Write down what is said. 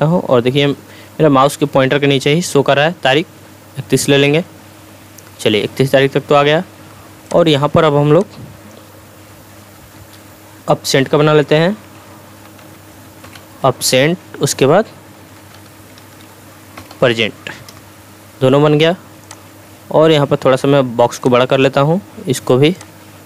हूँ और देखिए मेरा माउस के पॉइंटर के नीचे ही शो कर रहा है तारीख 31 ले लेंगे। चलिए 31 तारीख तक तो आ गया और यहाँ पर अब हम लोग अपसेंट का बना लेते हैं। अपसेंट, उसके बाद प्रेजेंट, दोनों बन गया। और यहाँ पर थोड़ा सा मैं बॉक्स को बड़ा कर लेता हूँ, इसको भी